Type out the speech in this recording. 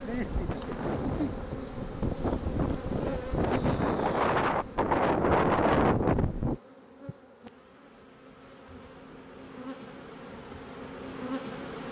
(no speech)